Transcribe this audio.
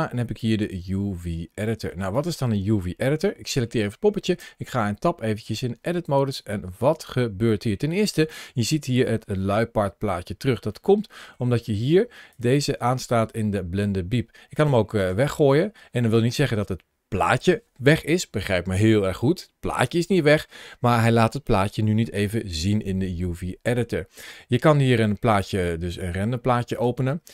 Dan heb ik hier de UV Editor. Nou, wat is dan een UV Editor? Ik selecteer even het poppetje. Ik ga en tap eventjes in Edit Modus. En wat gebeurt hier? Ten eerste, je ziet hier het luipaard plaatje terug. Dat komt omdat je hier deze aanstaat in de Blender Beep. Ik kan hem ook weggooien. En dat wil niet zeggen dat het plaatje weg is. Begrijp me heel erg goed. Het plaatje is niet weg, maar hij laat het plaatje nu niet even zien in de UV Editor. Je kan hier een plaatje, dus een random plaatje openen.